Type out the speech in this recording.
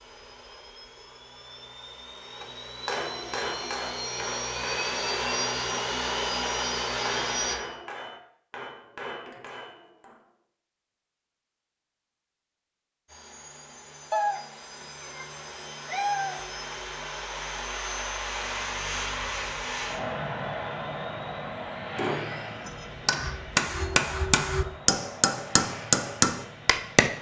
(no speech)